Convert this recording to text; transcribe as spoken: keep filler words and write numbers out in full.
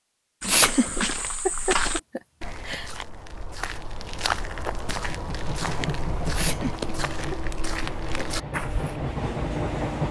(no speech)